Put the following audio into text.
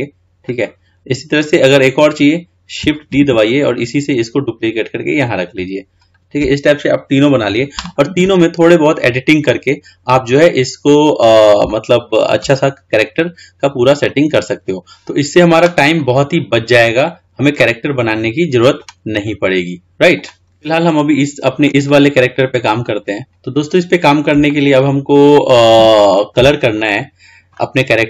ठीक है। इसी तरह से अगर एक और चाहिए, शिफ्ट डी दबाइए और इसी से इसको डुप्लीकेट करके यहाँ रख लीजिए, ठीक है। इस टाइप से आप तीनों बना लिए और तीनों में थोड़े बहुत एडिटिंग करके आप जो है इसको मतलब अच्छा सा कैरेक्टर का पूरा सेटिंग कर सकते हो। तो इससे हमारा टाइम बहुत ही बच जाएगा, हमें कैरेक्टर बनाने की जरूरत नहीं पड़ेगी, राइट। फिलहाल हम अभी अपने इस वाले कैरेक्टर पे काम करते हैं। तो दोस्तों इस पे काम करने के लिए अब हमको कलर करना है अपने कैरेक्टर